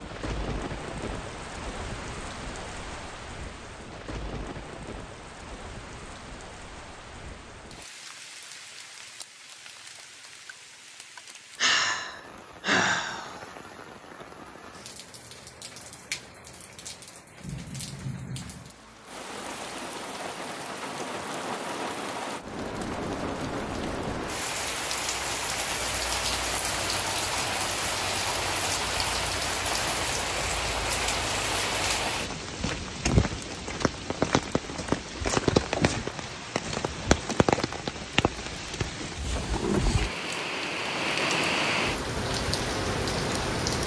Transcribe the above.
(no speech)